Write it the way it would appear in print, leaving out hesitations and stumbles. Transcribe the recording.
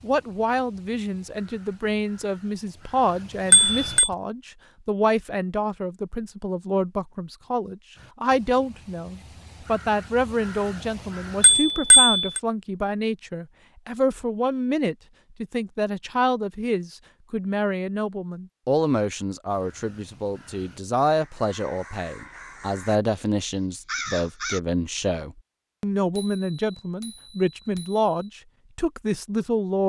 What wild visions entered the brains of Mrs. Podge and Miss Podge, the wife and daughter of the principal of Lord Buckram's College, I don't know, but that reverend old gentleman was too profound a flunkey by nature ever for 1 minute to think that a child of his could marry a nobleman. All emotions are attributable to desire, pleasure, or pain, as their definitions above given show. Nobleman and gentleman, Richmond Lodge, took this little lord